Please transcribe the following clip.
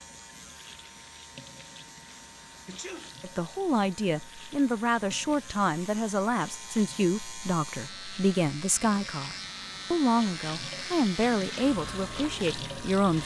The whole idea, in the rather short time that has elapsed since you, Doctor, began the Sky Car. So long ago, I am barely able to appreciate your own